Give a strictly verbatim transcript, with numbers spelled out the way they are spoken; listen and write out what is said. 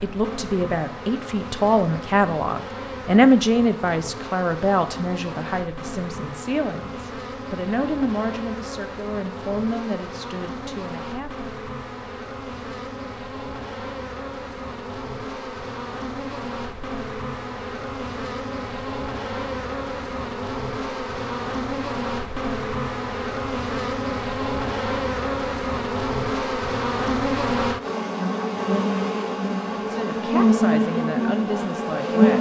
It looked to be about eight feet tall in the catalog, and Emma Jane advised Clara Bell to measure the height of the Simpson ceilings, but a note in the margin of the circular informed them that it stood two and a half feet. Capsizing in that unbusinesslike way.